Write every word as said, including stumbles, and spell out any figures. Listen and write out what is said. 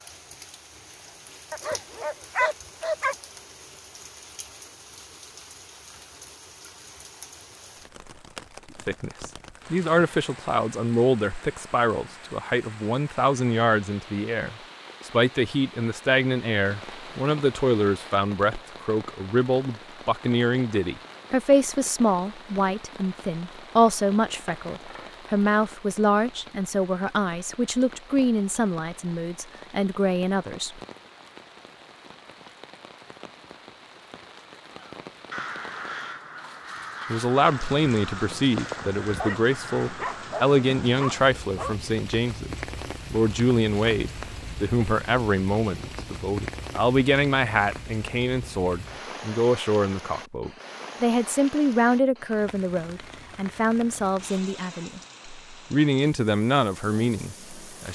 Thickness. These artificial clouds unrolled their thick spirals to a height of one thousand yards into the air. Despite the heat and the stagnant air, one of the toilers found breath to croak a ribald, buccaneering ditty. Her face was small, white and thin, also much freckled. Her mouth was large, and so were her eyes, which looked green in some lights and moods, and grey in others. It was allowed plainly to perceive that it was the graceful, elegant young trifler from Saint James's, Lord Julian Wade, to whom her every moment was devoted. "I'll be getting my hat and cane and sword, and go ashore in the cockboat." They had simply rounded a curve in the road, and found themselves in the avenue. Reading into them none of her meaning, as